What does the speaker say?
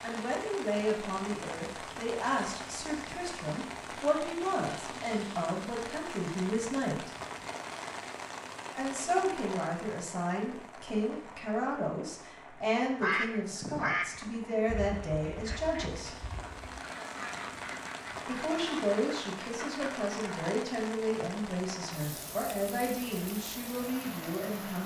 And when they lay upon the earth, they asked Sir Tristram what he was, and of what country he was knight. And so King Arthur assigned King Carados and the King of Scots to be there that day as judges. Before she goes, she kisses her cousin very tenderly and embraces her, for as I deem she will leave you and come